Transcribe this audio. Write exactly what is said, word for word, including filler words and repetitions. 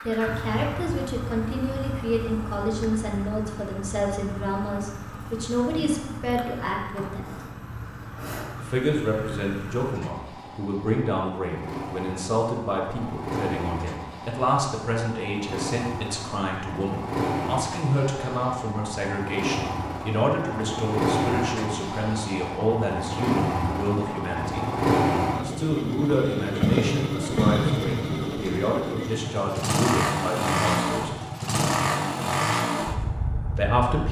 There are characters which are continually creating collisions and notes for themselves in dramas which nobody is prepared to act with them. Figures represent Jokuma, who will bring down Rain when insulted by people treading on him. At last, the present age has sent its cry to woman, asking her to come out from her segregation in order to restore the spiritual supremacy of all that is human in the world of humanity. Still, Buddha imagination ascribes Rain to the periodical discharge of Buddha by the monsters. Thereafter,